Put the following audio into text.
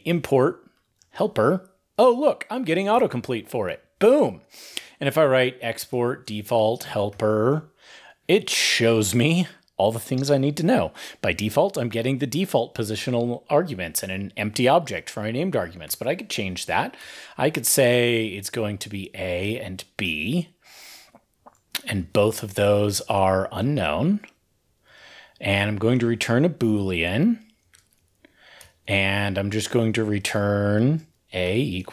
import helper. Oh, look, I'm getting autocomplete for it. Boom. And if I write export default helper, it shows me all the things I need to know. By default, I'm getting the default positional arguments and an empty object for my named arguments, but I could change that. I could say it's going to be A and B, and both of those are unknown. And I'm going to return a Boolean, and I'm just going to return A